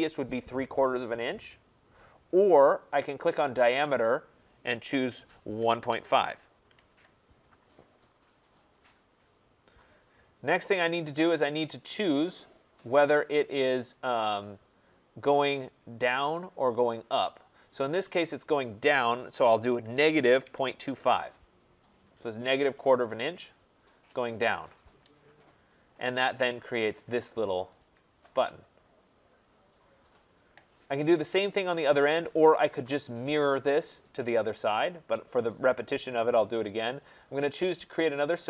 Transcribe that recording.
radius would be 3/4 of an inch, or I can click on diameter and choose 1.5. Next thing I need to do is I need to choose whether it is going down or going up. So in this case it's going down, so I'll do negative 0.25. So it's negative 1/4 of an inch going down. And that then creates this little button. I can do the same thing on the other end, or I could just mirror this to the other side, but for the repetition of it I'll do it again. I'm going to choose to create another